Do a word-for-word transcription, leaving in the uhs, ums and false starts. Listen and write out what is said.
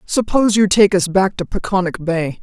Suppose you take us back to Peconic Bay.